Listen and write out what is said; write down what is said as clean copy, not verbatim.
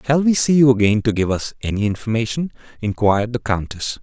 "Shall we see you again to give us any information?" inquired the Countess.